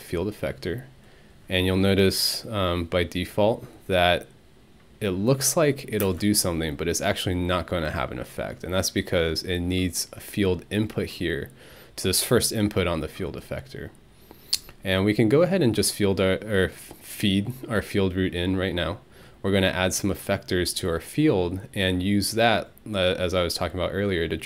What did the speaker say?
field effector. And you'll notice by default that it looks like it'll do something, but it's actually not going to have an effect. And that's because it needs a field input here to this first input on the field effector. And we can go ahead and just feed our field root in right now. We're going to add some effectors to our field and use that, as I was talking about earlier, to